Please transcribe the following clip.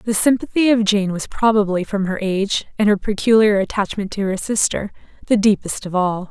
The sympathy of Jane was probably from her age and her peculiar attachment to her sister, the deepest of all.